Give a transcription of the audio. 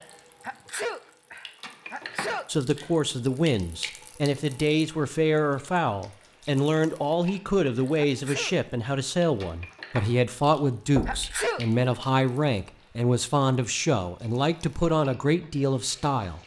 of the course of the winds, and if the days were fair or foul, and learned all he could of the ways of a ship and how to sail one. But he had fought with dukes and men of high rank, and was fond of show, and liked to put on a great deal of style.